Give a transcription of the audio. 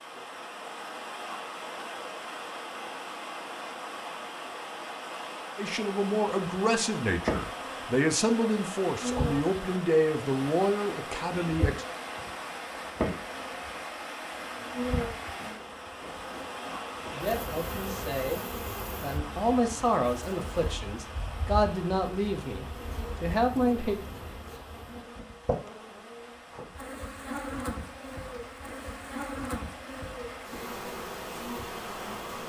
Of a more aggressive nature, they assembled in force on the opening day of the Royal Academy Yet I can say that in all my sorrows and afflictions, God did not leave me. To have my